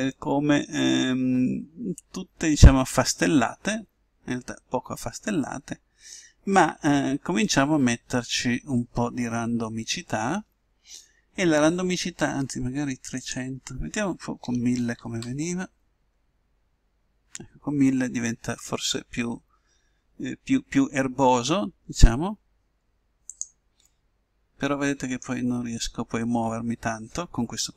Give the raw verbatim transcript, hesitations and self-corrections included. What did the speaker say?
come ehm, tutte diciamo affastellate, in realtà poco affastellate, ma eh, cominciamo a metterci un po' di randomicità, e la randomicità, anzi magari trecento, vediamo un po' con mille come veniva. Ecco, con mille diventa forse più, eh, più, più erboso, diciamo, però vedete che poi non riesco poi a muovermi tanto con questo